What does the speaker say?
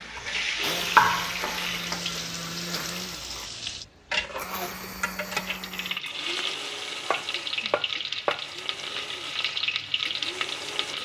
(no speech)